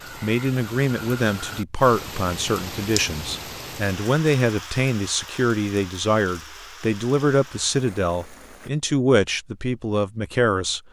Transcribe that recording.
made an agreement with them to depart upon certain conditions. And when they had obtained the security they desired, they delivered up the citadel, into which the people of Machaerus